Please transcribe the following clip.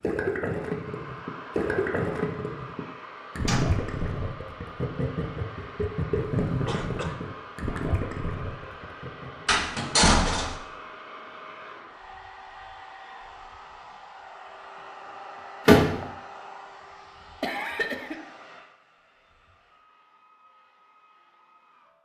(no speech)